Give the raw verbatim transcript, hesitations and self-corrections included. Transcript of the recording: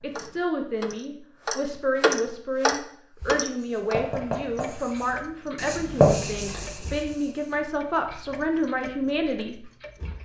It's still within me, whispering, whispering, urging me away from you, from Martin, from every human thing, bidding me give myself up, surrender my humanity.